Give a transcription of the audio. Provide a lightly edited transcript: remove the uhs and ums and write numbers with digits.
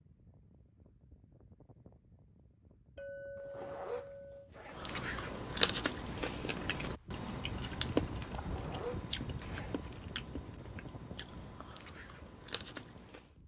(no speech)